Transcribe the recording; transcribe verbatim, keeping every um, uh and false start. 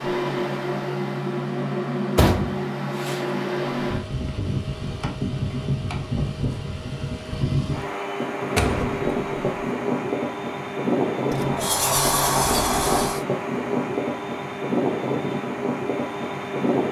(no speech)